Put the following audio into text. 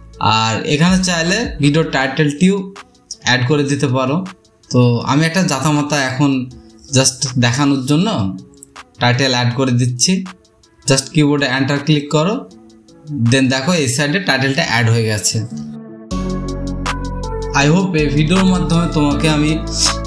আর এখানে চাইলে video টাইটেলটিও add করে দিতে পারো। তো আমি একটা জাতামাতা এখন জাস্ট দেখানোর জন্য টাইটেল অ্যাড করে দিচ্ছি। জাস্ট কিবোর্ডে এন্টার ক্লিক করো, দেন দেখো এই সাইডে টাইটেলটা অ্যাড হয়ে গেছে। আই হোপ এই ভিডিওর মাধ্যমে তোমাকে আমি